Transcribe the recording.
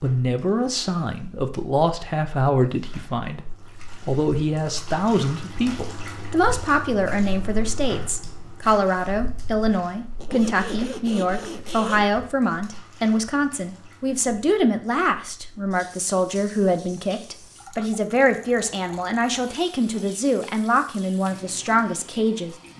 but never a sign of the lost half hour did he find, although he asked thousands of people. The most popular are named for their states: Colorado, Illinois, Kentucky, New York, Ohio, Vermont, and Wisconsin. "We've subdued him at last," remarked the soldier who had been kicked. "But he's a very fierce animal, and I shall take him to the zoo and lock him in one of the strongest cages.